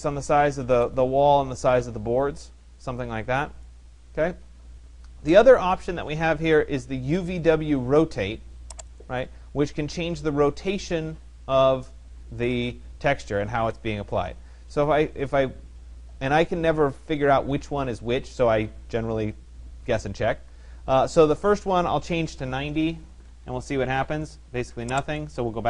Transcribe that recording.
on the size of the wall and the size of the boards, something like that. Okay. The other option that we have here is the UVW rotate, right, which can change the rotation of the texture and how it's being applied. So and I can never figure out which one is which, so I generally guess and check. So the first one I'll change to 90, and we'll see what happens. Basically nothing, so we'll go back.